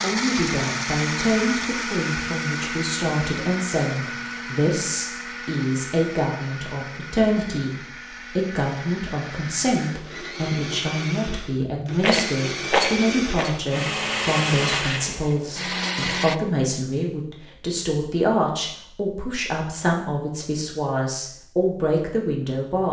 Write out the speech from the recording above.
only began by turning to the point from which we started and saying, this is a government of fraternity, a government of consent, and it shall not be administered in a departure from those principles of the masonry would distort the arch, or push up some of its vissoirs, or break the window bar.